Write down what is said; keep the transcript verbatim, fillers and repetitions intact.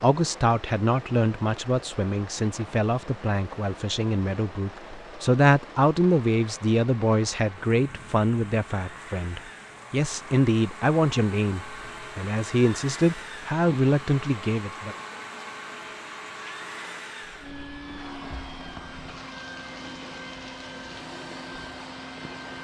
August Stout had not learned much about swimming since he fell off the plank while fishing in Meadowbrook, so that out in the waves the other boys had great fun with their fat friend. "Yes, indeed, I want your name." And as he insisted, Hal reluctantly gave it, but